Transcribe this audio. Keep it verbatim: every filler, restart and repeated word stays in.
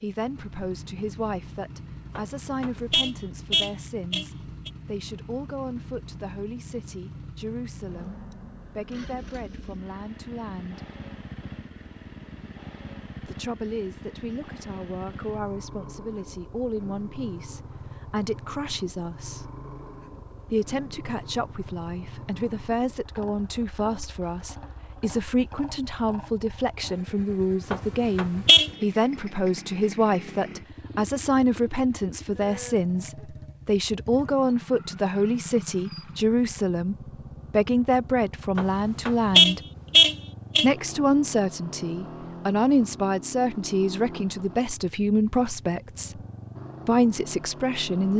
He then proposed to his wife that, as a sign of repentance for their sins, they should all go on foot to the holy city, Jerusalem, begging their bread from land to land. The trouble is that we look at our work or our responsibility all in one piece, and it crushes us. The attempt to catch up with life and with affairs that go on too fast for us is a frequent and harmful deflection from the rules of the game. He then proposed to his wife that, as a sign of repentance for their sins, they should all go on foot to the holy city, Jerusalem, begging their bread from land to land. Next to uncertainty, an uninspired certainty is wrecking to the best of human prospects, finds its expression in the